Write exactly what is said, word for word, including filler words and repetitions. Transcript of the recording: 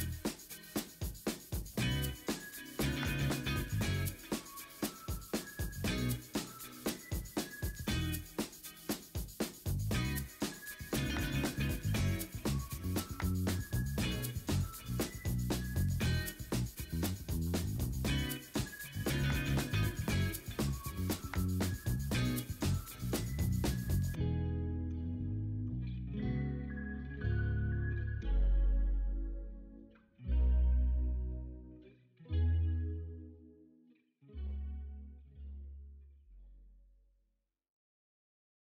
(no speech)